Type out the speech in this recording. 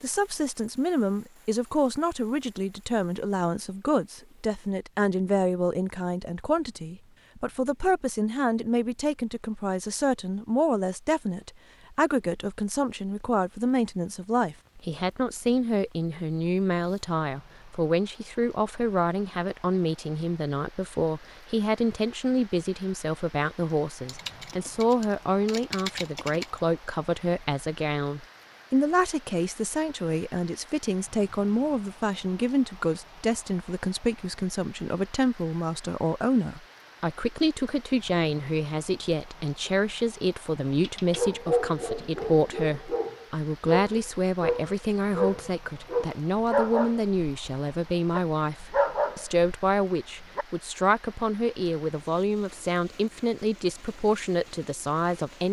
The subsistence minimum is of course not a rigidly determined allowance of goods, definite and invariable in kind and quantity, but for the purpose in hand it may be taken to comprise a certain, more or less definite, aggregate of consumption required for the maintenance of life. He had not seen her in her new male attire, for when she threw off her riding habit on meeting him the night before, he had intentionally busied himself about the horses, and saw her only after the great cloak covered her as a gown. In the latter case, the sanctuary and its fittings take on more of the fashion given to goods destined for the conspicuous consumption of a temporal master or owner. I quickly took it to Jane, who has it yet, and cherishes it for the mute message of comfort it brought her. I will gladly swear by everything I hold sacred, that no other woman than you shall ever be my wife. Disturbed by a witch, would strike upon her ear with a volume of sound infinitely disproportionate to the size of any